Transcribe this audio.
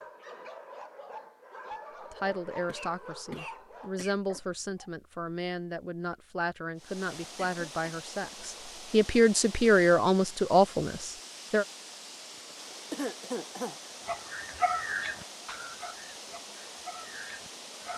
Titled Aristocracy, resembles her sentiment for a man that would not flatter and could not be flattered by her sex. He appeared superior almost to awfulness.